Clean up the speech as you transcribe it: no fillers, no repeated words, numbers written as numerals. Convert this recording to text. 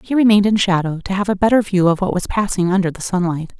He remained in shadow to have a better view of what was passing under the sunlight.